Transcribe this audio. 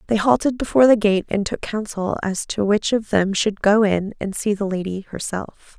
They halted before the gate and took counsel as to which of them should go in and see the lady herself.